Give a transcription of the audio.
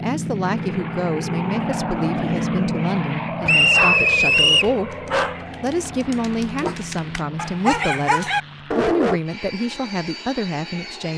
As the lackey who goes may make us believe he has been to London and may stop at Chateau Gaulle, let us give him only half the sum promised him with the letter, with an agreement that he shall have the other half in exchange